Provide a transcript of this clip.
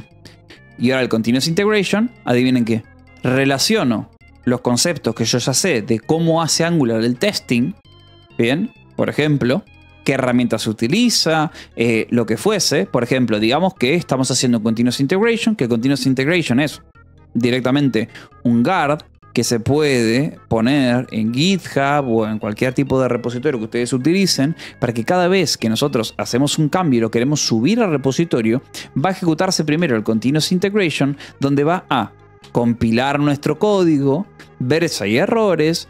Y ahora el Continuous Integration, adivinen qué. Relaciono los conceptos que yo ya sé de cómo hace Angular el testing. Bien, por ejemplo, qué herramientas se utiliza, lo que fuese. Por ejemplo, digamos que estamos haciendo Continuous Integration, que Continuous Integration es directamente un guard que se puede poner en GitHub o en cualquier tipo de repositorio que ustedes utilicen para que cada vez que nosotros hacemos un cambio y lo queremos subir al repositorio, va a ejecutarse primero el Continuous Integration, donde va a compilar nuestro código, ver si hay errores,